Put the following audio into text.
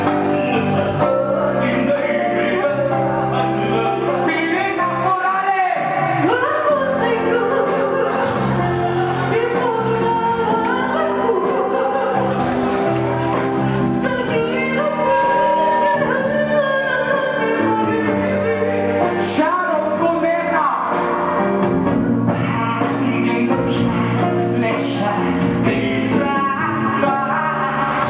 (no speech)